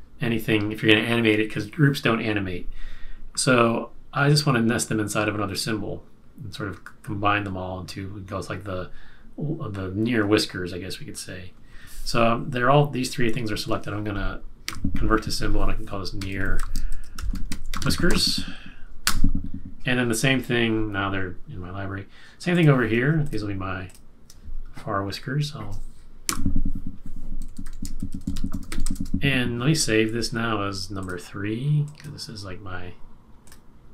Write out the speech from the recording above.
anything if you're going to animate it, because groups don't animate. So I just want to nest them inside of another symbol and sort of combine them all into, it goes like the near whiskers, I guess we could say. So these three things are selected. I'm going to convert to symbol, and I can call this near whiskers. And then the same thing, now they're in my library. Same thing over here. These will be my far whiskers. And let me save this now as number 3, because this is like my